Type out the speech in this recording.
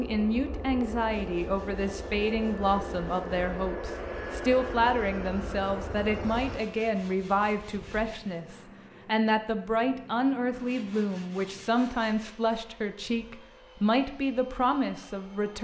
in mute anxiety over this fading blossom of their hopes, still flattering themselves that it might again revive to freshness, and that the bright unearthly bloom which sometimes flushed her cheek might be the promise of return.